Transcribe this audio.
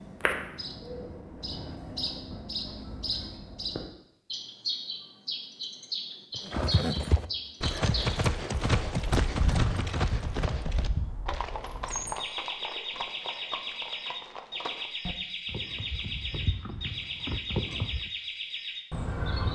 (no speech)